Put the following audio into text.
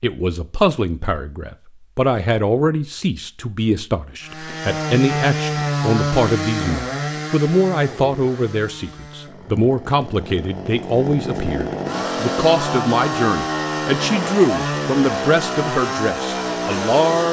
It was a puzzling paragraph, but I had already ceased to be astonished at any action on the part of these men, for the more I thought over their secrets, the more complicated they always appeared. The cost of my journey, and she drew from the breast of her dress a large